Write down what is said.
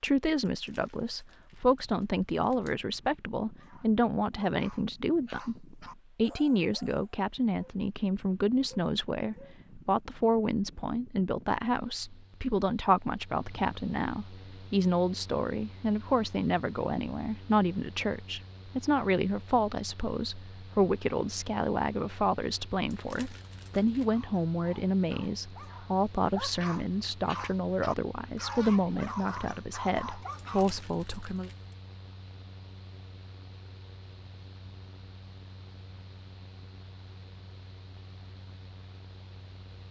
Truth is, Mr. Douglas, folks don't think the Olivers respectable, and don't want to have anything to do with them. 18 years ago, Captain Anthony came from goodness knows where, bought the Four Winds Point, and built that house. People don't talk much about the captain now. He's an old story, and of course they never go anywhere, not even to church. It's not really her fault, I suppose. Her wicked old scallywag of a father is to blame for it. Then he went homeward in a maze, all thought of sermons, doctrinal or otherwise, for the moment knocked out of his head. Horsefall took him